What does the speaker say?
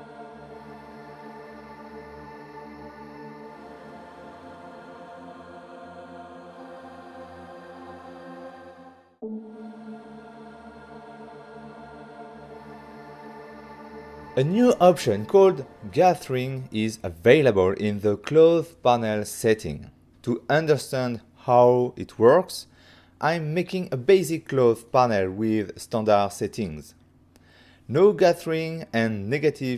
A new option called Gathering is available in the Closed Panel setting. To understand how it works, I'm making a basic closed panel with standard settings. No gathering and negative